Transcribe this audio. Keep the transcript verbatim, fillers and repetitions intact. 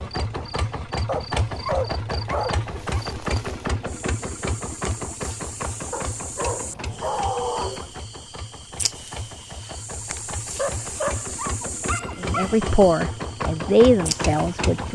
Every pore, as they themselves would